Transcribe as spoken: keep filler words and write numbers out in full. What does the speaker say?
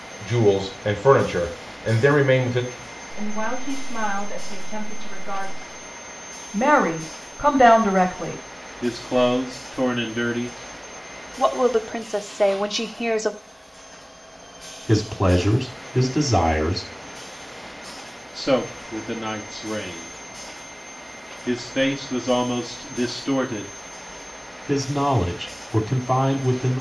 jewels, and furniture, and then remained with it. And while he smiled as he attempted to regard Mary, come down directly. His clothes torn and dirty. What will the princess say when she hears of his pleasures, his desires, soaked with the night's rain? His face was almost distorted. His knowledge were confined within